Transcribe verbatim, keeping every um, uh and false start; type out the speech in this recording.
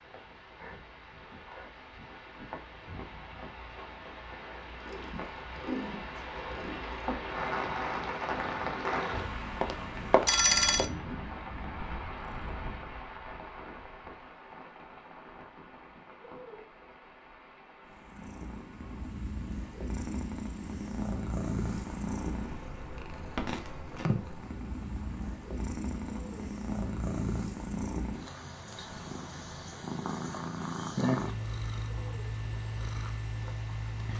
Yeah.